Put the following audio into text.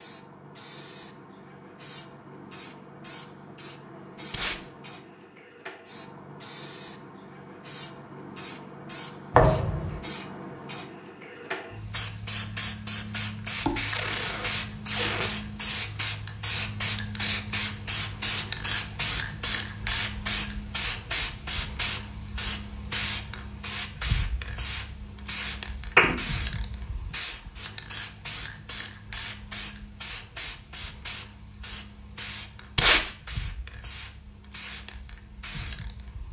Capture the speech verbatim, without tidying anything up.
(no speech)